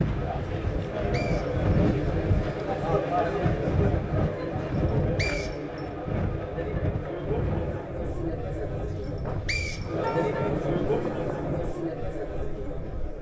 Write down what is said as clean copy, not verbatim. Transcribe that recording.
(no speech)